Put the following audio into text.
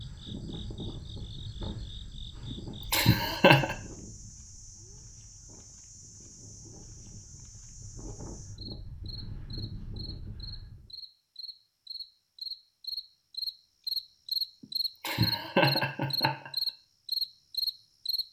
(no speech)